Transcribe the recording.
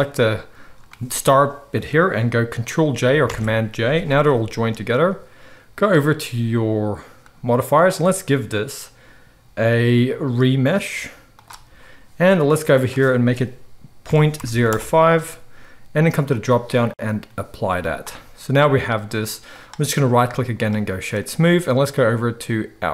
Select the star bit here and go Control J or Command J. Now they're all joined together. Go over to your modifiers and let's give this a remesh. And let's go over here and make it 0.05 and then come to the drop down and apply that. So now we have this. I'm just going to right click again and go Shade Smooth, and let's go over to our